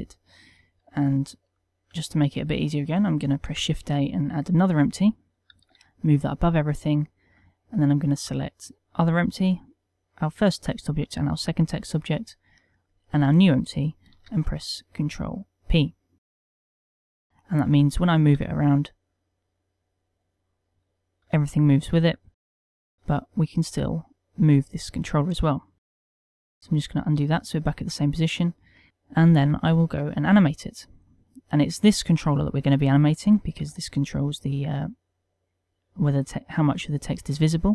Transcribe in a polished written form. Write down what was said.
And just to make it a bit easier again, I'm going to press Shift-A and add another empty, move that above everything, and then I'm going to select other empty, our first text object and our second text object, and our new empty, and press Ctrl P. And that means when I move it around, everything moves with it, but we can still move this controller as well. So I'm just going to undo that so we're back at the same position, and then I will go and animate it. And it's this controller that we're going to be animating, because this controls the how much of the text is visible.